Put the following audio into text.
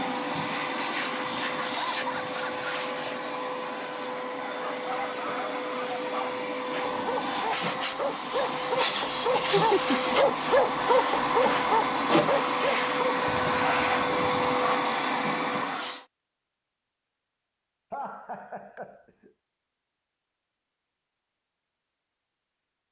(no speech)